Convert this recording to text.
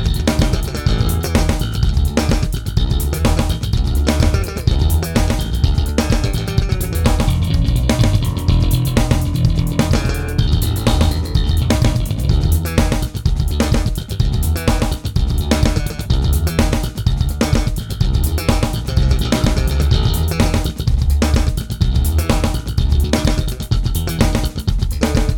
(no speech)